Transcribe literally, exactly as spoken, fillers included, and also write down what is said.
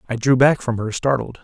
I drew back from her, startled.